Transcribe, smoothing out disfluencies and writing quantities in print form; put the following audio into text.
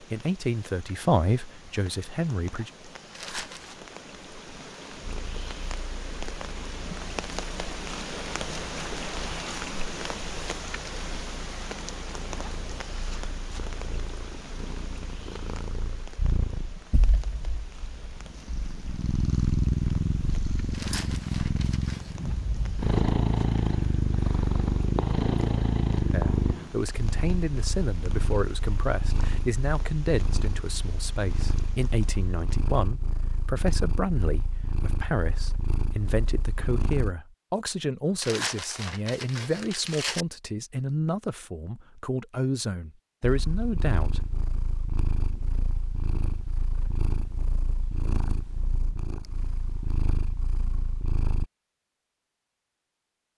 In 1835, Joseph Henry produced was contained in the cylinder before it was compressed is now condensed into a small space. In 1891, Professor Branly of Paris invented the coherer. Oxygen also exists in the air in very small quantities in another form called ozone. There is no doubt